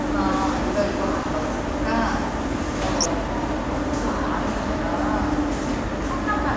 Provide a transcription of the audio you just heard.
(no speech)